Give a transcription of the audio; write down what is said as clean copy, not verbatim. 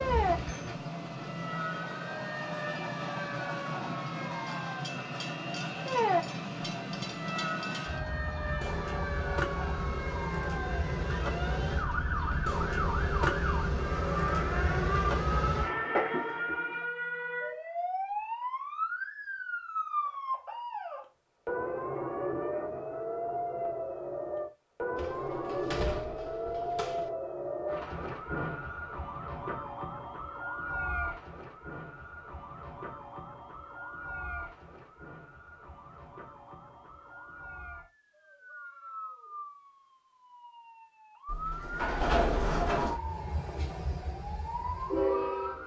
(no speech)